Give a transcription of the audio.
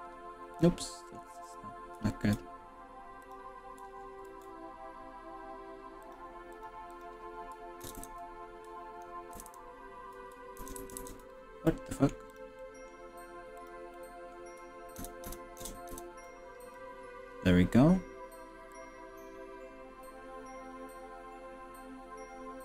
Oops, that's not good. What the fuck? There we go.